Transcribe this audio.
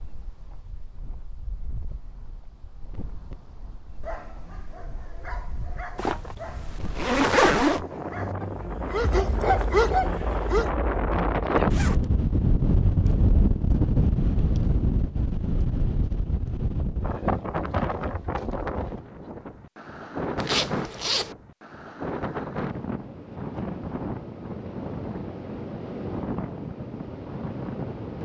(no speech)